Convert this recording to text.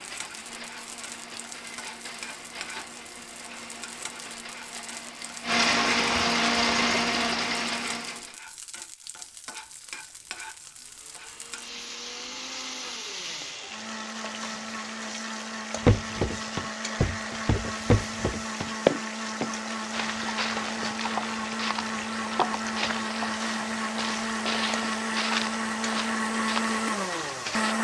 (no speech)